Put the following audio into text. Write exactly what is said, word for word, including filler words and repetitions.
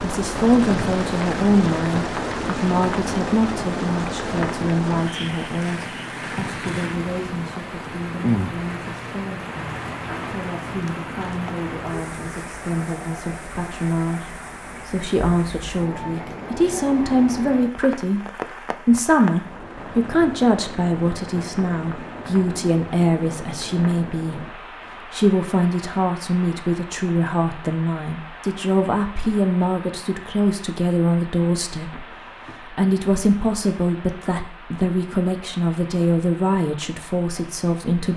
Missus Thornton thought in her own mind that Margaret had not taken much care to enlighten her aunt as to the relationship between them mm. and Missus Thornton, so that he would find Lady Arden's extendedness of patronage. So she answered shortly, "It is sometimes very pretty. In summer, you can't judge by what it is now, beauty and heiress as she may be. She will find it hard to meet with a truer heart than mine." They drove up, he and Margaret stood close together on the doorstep, and it was impossible but that the recollection of the day of the riot should force itself into